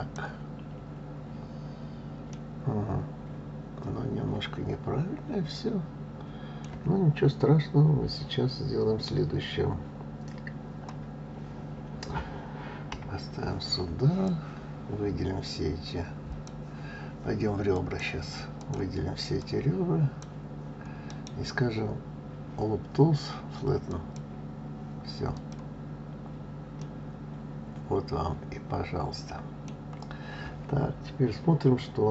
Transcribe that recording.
Ага. Оно немножко неправильное все. Но ничего страшного, мы сейчас сделаем следующее. Поставим сюда, выделим все эти, пойдем в ребра сейчас, выделим все эти ребра и скажем All Tools Flatten. Все. Вот вам и пожалуйста. Так, теперь смотрим, что